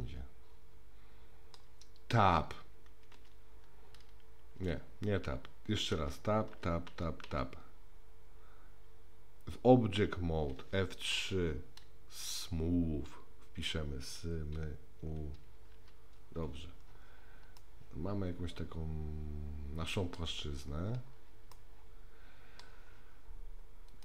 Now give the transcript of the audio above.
Tab. Nie tab. Jeszcze raz. Tab. W Object Mode F3 Smooth wpiszemy Dobrze. Mamy jakąś taką naszą płaszczyznę.